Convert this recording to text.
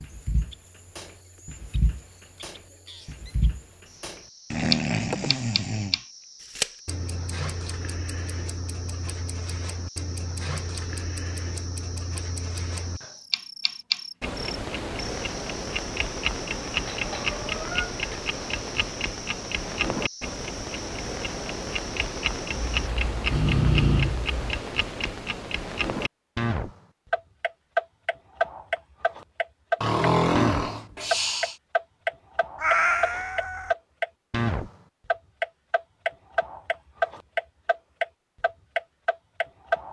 (no speech)